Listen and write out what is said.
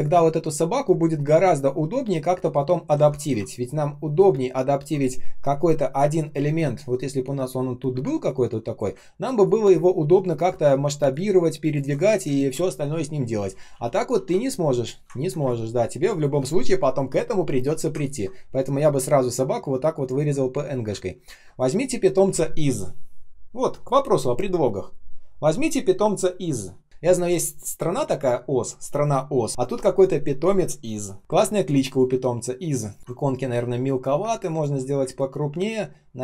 Тогда вот эту собаку будет гораздо удобнее как-то потом адаптировать. Ведь нам удобнее адаптировать какой-то один элемент. Вот если бы у нас он тут был какой-то такой, нам бы было его удобно как-то масштабировать, передвигать и все остальное с ним делать. А так вот ты не сможешь, да, тебе в любом случае потом к этому придется прийти. Поэтому я бы сразу собаку вот так вот вырезал PNG-шкой. Возьмите питомца из. Вот, к вопросу о предлогах. Возьмите питомца из. Я знаю, есть страна такая ОС, страна ОС, а тут какой-то питомец из. Классная кличка у питомца из. Иконки, наверное, мелковаты, можно сделать покрупнее.